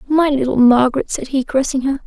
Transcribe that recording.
"My little Margaret," said he, caressing her.